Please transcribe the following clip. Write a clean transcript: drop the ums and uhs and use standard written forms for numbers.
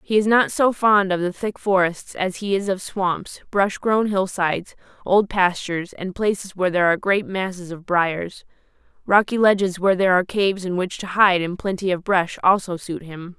He is not so fond of the thick forests as he is of swamps, brush-grown hillsides, old pastures, and places where there are great masses of briars. Rocky ledges where there are caves in which to hide and plenty of brush also suit him.